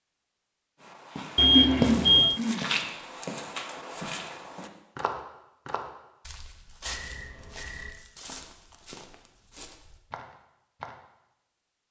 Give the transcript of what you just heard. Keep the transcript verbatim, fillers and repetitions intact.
(no speech)